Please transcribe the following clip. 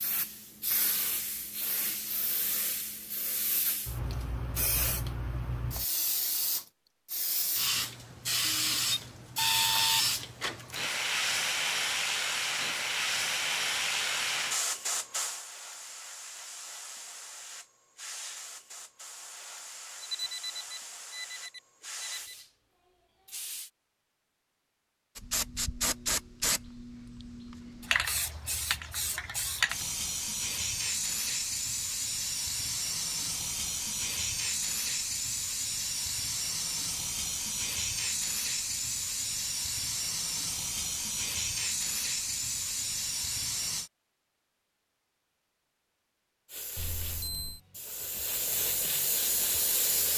(no speech)